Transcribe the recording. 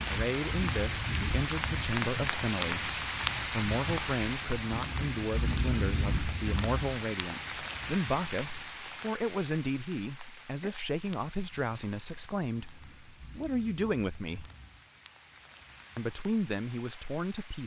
Arrayed in this, he entered the chamber of Semele. Her mortal frame could not endure the splendors of the immortal radiance. Then Bacchus, for it was indeed he, as if shaking off his drowsiness, exclaimed, "What are you doing with me?" And between them he was torn to pieces